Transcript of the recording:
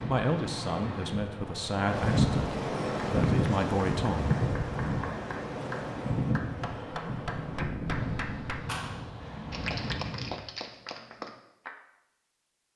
My eldest son has met with a sad accident. That is my boy Tom.